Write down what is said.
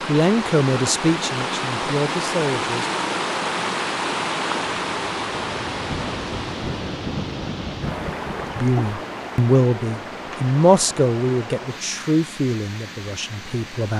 Bianco made a speech in which he implored the soldiers will be. In Moscow we will get the true feeling of the Russian people about